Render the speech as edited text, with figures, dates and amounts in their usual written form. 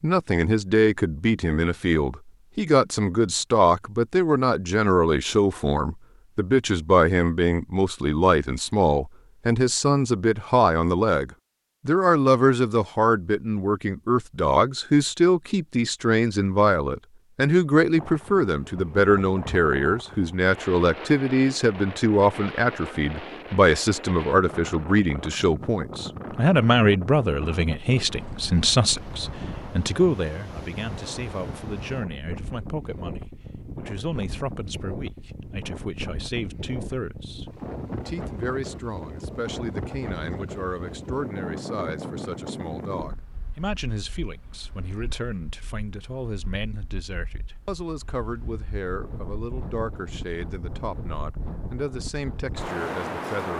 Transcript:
Nothing in his day could beat him in a field. He got some good stock, but they were not generally show form, the bitches by him being mostly light and small, and his sons a bit high on the leg. There are lovers of the hard-bitten working earth dogs who still keep these strains inviolate, and who greatly prefer them to the better-known terriers whose natural activities have been too often atrophied by a system of artificial breeding to show points. I had a married brother living at Hastings in Sussex, and to go there I began to save up for the journey out of my pocket money, which was only 3 per week, out of which I saved 2/3. Teeth very strong, especially the canine, which are of extraordinary size for such a small dog. Imagine his feelings when he returned to find that all his men had deserted. The muzzle is covered with hair of a little darker shade than the top knot, and of the same texture as the feather